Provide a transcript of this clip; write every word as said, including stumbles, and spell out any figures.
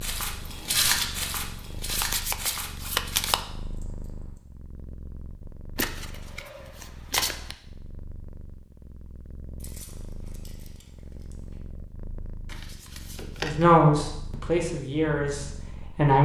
Who knows, place of years, and I